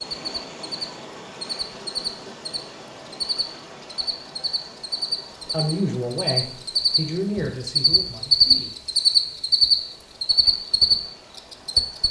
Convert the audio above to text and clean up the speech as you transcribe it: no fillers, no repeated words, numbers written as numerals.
Unusual way, he drew near to see who it might be.